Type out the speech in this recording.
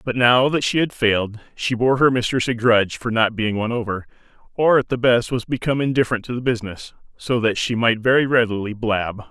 But now that she had failed, she bore her mistress a grudge for not being won over, or at the best was become indifferent to the business, so that she might very readily blab.